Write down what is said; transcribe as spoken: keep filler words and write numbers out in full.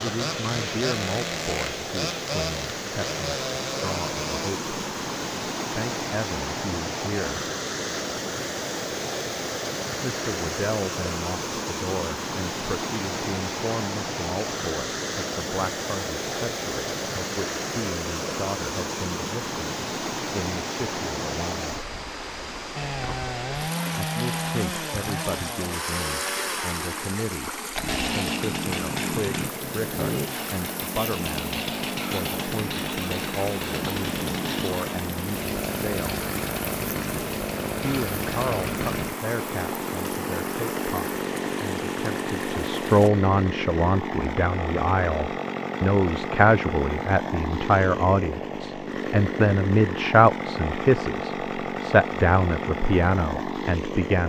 It is my dear Maltboy who is clean, peppermint, strong, and hope. Thank heaven he is here. Mister Waddell then locked the door and proceeded to inform Mister Maltboy of the black-hearted treachery of which he and his daughter had been the victims in the city of Milan. At this hint everybody gave in, and the committee, consisting of Quigg, Rickard, and the Butterman, was appointed to make all the arrangements for an immediate sale. Hugh and Carl tucked their caps into their coat pockets and attempted to stroll nonchalantly down the aisle, nose casually at the entire audience, and then amid shouts and hisses, sat down at the piano and began